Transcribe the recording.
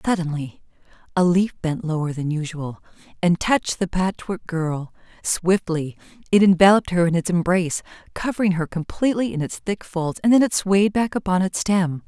Suddenly, a leaf bent lower than usual and touched the Patchwork Girl. Swiftly, it enveloped her in its embrace, covering her completely in its thick folds, and then it swayed back upon its stem.